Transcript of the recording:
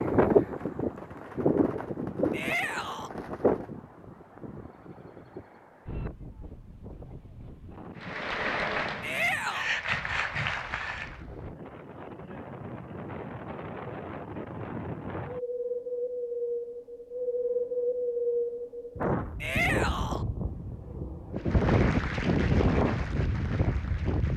(no speech)